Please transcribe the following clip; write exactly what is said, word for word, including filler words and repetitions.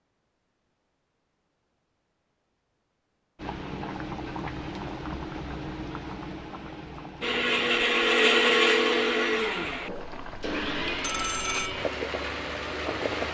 (no speech)